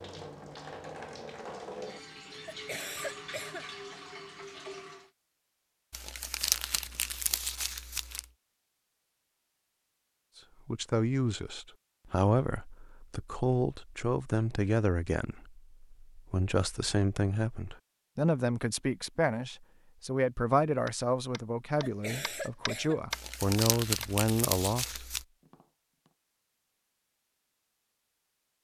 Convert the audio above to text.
Which thou usest. However, the cold drove them together again, when just the same thing happened. None of them could speak Spanish, so we had provided ourselves with the vocabulary of Quechua. For know that when aloft,